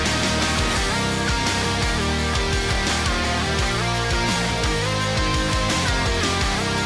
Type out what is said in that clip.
(no speech)